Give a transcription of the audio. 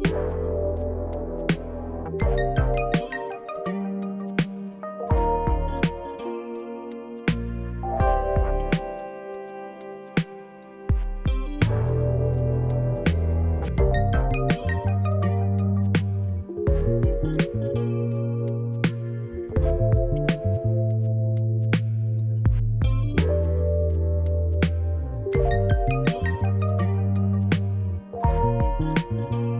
(no speech)